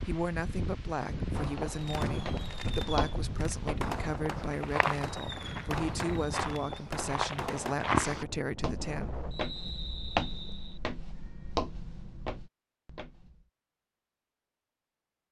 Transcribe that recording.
He wore nothing but black, for he was in mourning, but the black was presently to be covered by a red mantle, for he too was to walk in procession as Latin secretary to the town.